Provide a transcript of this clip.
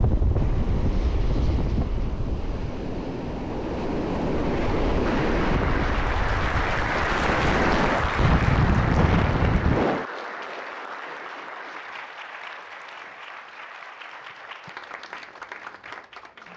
(no speech)